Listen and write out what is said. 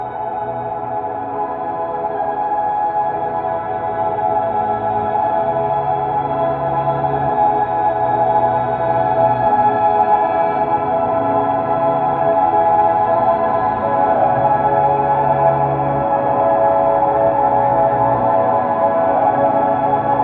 (no speech)